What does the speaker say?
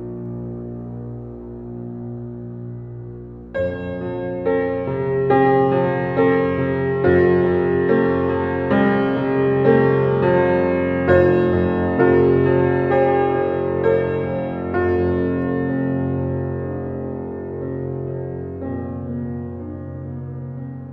(no speech)